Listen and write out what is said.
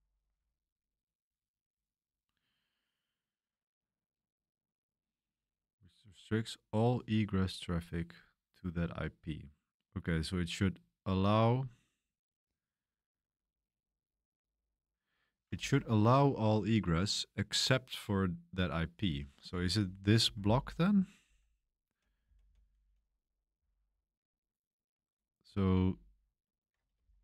Which restricts all egress traffic to that IP. Okay, so it should allow all egress except for that IP. So is it this block then? So